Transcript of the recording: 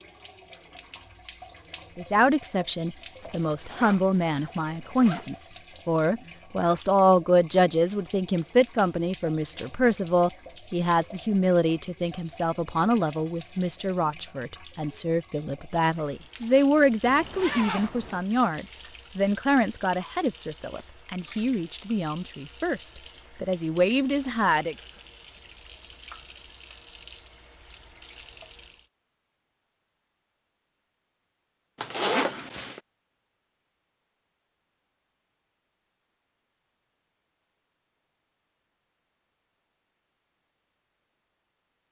without exception, the most humble man of my acquaintance, for, whilst all good judges would think him fit company for Mr. Percival, he has the humility to think himself upon a level with Mr. Rochfort and Sir Philip Baddely. They were exactly even for some yards. Then Clarence got ahead of Sir Philip, and he reached the elm tree first. But as he waved his hat,